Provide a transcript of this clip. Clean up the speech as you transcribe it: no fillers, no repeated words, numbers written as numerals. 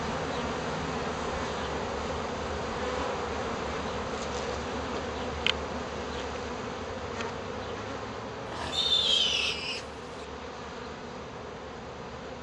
(no speech)